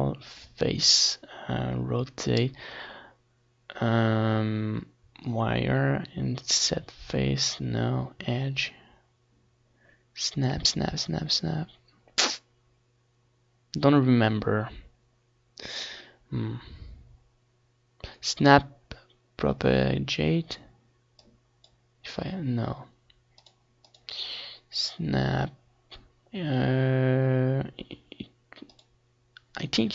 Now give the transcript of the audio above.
face, rotate wire and set face, no, edge, snap. Don't remember. Snap, propagate. If I no. Snap. I think